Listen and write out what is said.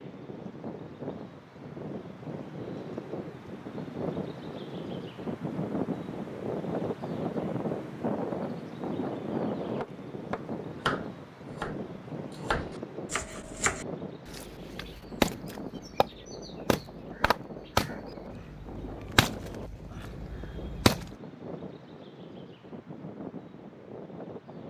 (no speech)